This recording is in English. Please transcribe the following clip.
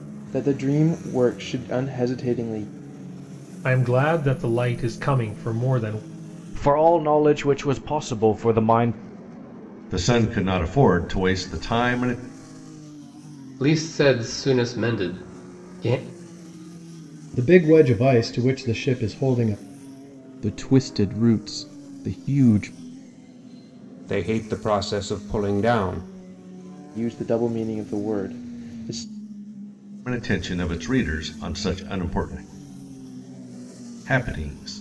that the dream work should unhesitatingly. I am glad that the light is coming for more than for all knowledge which was possible for the mind. The sun could not afford to waste the time and least said soonest mended. Yeah. The big wedge of ice to which the ship is holding up. The twisted roots, the huge. They hate the process of pulling down. Use the double meaning of the word. And attention of its readers on such unimportant happenings.